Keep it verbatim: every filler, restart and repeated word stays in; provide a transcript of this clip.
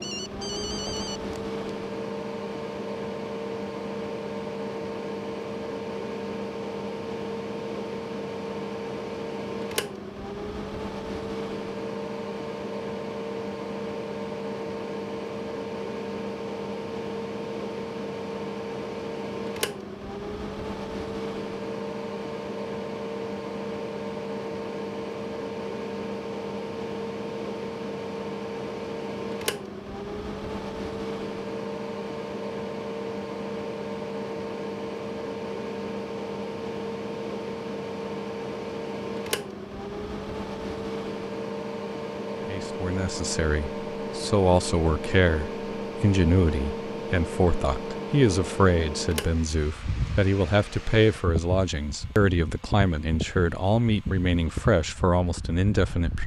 Were necessary, so also were care, ingenuity, and forethought. He is afraid, said Ben-Zoof, that he will have to pay for his lodgings. The severity of the climate ensured all meat remaining fresh for almost an indefinite period.